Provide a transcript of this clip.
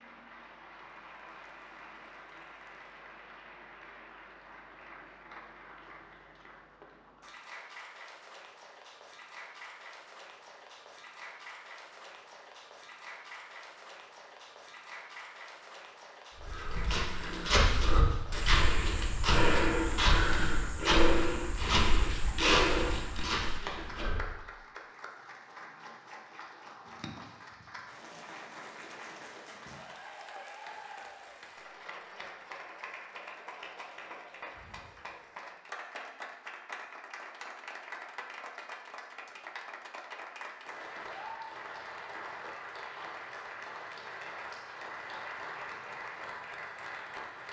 (no speech)